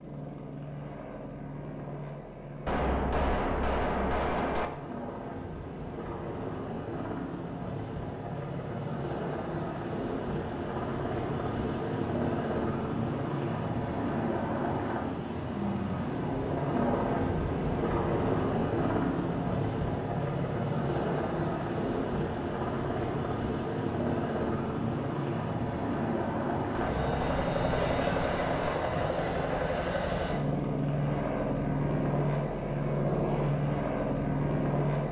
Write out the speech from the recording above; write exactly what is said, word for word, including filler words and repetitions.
(no speech)